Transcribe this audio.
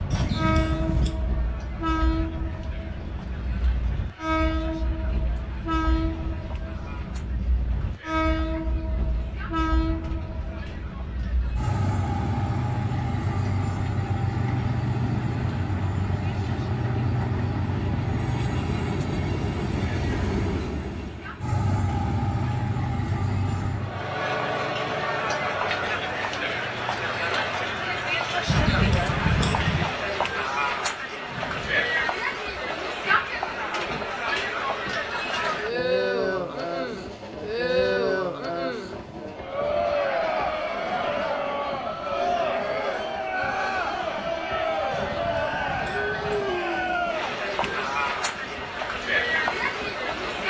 (no speech)